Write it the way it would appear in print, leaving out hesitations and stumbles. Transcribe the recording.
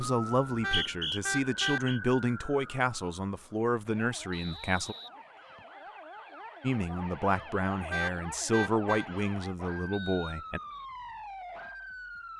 It was a lovely picture to see the children building toy castles on the floor of the nursery in the castle, beaming on the black-brown hair and silver-white wings of the little boy.